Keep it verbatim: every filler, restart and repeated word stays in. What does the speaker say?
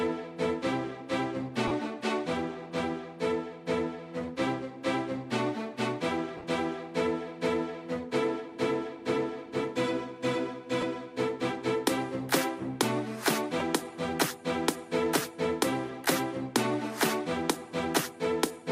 (no speech)